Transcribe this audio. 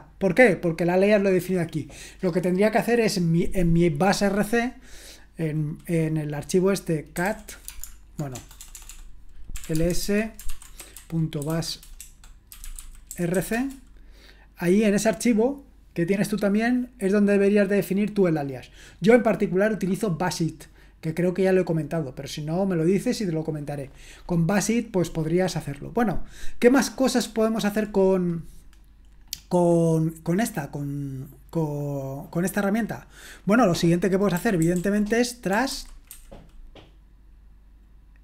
¿Por qué? Porque la layer lo he definido aquí. Lo que tendría que hacer es en mi base RC, en el archivo este cat, bueno, ls.basRC, ahí en ese archivo que tienes tú también es donde deberías de definir tú el alias. Yo en particular utilizo basit, que creo que ya lo he comentado, pero si no me lo dices y te lo comentaré. Con basit pues podrías hacerlo. Bueno, ¿qué más cosas podemos hacer con esta herramienta? Bueno, lo siguiente que puedes hacer evidentemente es trash